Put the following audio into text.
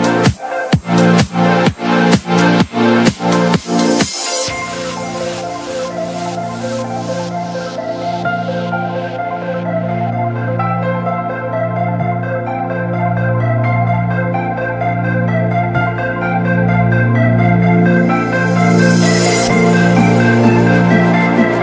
(no speech)